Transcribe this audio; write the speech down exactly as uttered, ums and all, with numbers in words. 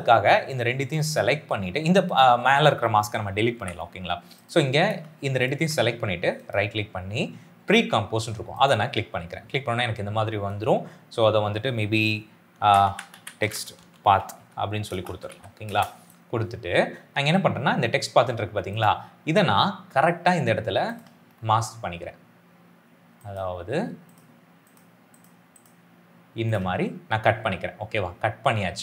அதுக்காக இந்த ரெண்டுத்தையும் செலக்ட் பண்ணிவிட்டு இந்த மேலே இருக்கிற மாஸ்க்கை நம்ம டெலிட் பண்ணிடலாம் ஓகேங்களா. ஸோ இங்கே இந்த ரெண்டுத்தையும் செலக்ட் பண்ணிவிட்டு ரைட் கிளிக் பண்ணி ப்ரீ கம்போஸ்ன்னு இருக்கும், அதை நான் கிளிக் பண்ணிக்கிறேன். கிளிக் பண்ணால் எனக்கு இந்த மாதிரி வந்துடும். ஸோ அதை வந்துட்டு மேபி டெக்ஸ்ட் பாத் அப்படின்னு சொல்லி கொடுத்துடலாம் ஓகேங்களா. கொடுத்துட்டு நான் என்ன பண்ணுறேன்னா இந்த டெக்ஸ்ட் பாத்துன்னு இருக்குது பார்த்தீங்களா, இதை நான் கரெக்டாக இந்த இடத்துல மாஸ்க் பண்ணிக்கிறேன். அதாவது இந்த மாதிரி நான் கட் பண்ணிக்கிறேன் ஓகேவா. கட் பண்ணியாச்சு.